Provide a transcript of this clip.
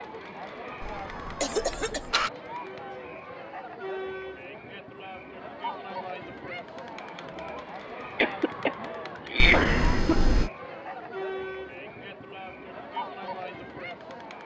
(no speech)